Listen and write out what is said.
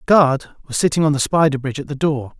guard was sitting on the spider bridge at the door.